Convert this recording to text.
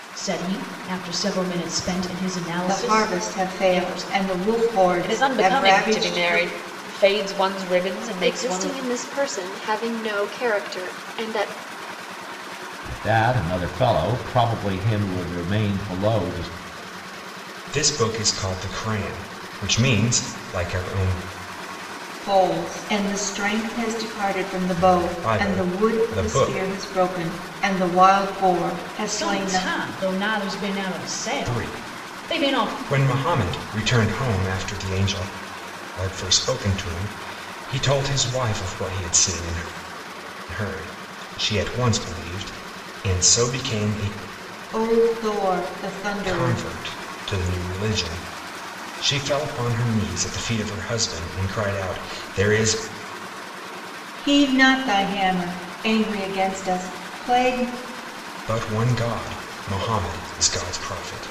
said he, after several minutes spent in his analysis. The harvests have failed, and the wolf hordes have ravaged. It is unbecoming to be married. Fades one's ribbons and makes one... Existing in this person having no character, and that... That, another fellow, probably him who had remained below, just... This book is called The Crayon, which means, like our own... Folds, and the strength has departed from the bow, and the wood of the spear has broken, and the wild boar has slain them. Though neither's been out of the sale. 3. They've been off. When Muhammad returned home after the angel had first spoken to him, he told his wife of what he had seen and heard. She at once believed, and so became a old Thor, the Thunderer, convert to the new religion. She fell upon her knees at the feet of her husband and cried out, "There is... Heed not thy hammer, angry against us, plague... But one God, Muhammad, is God's prophet."